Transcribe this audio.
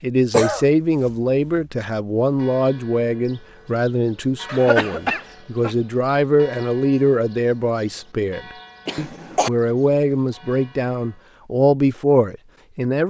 It is a saving of labor to have one large wagon rather than two small ones, because a driver and a leader are thereby spared, where a wagon must break down all before it. In every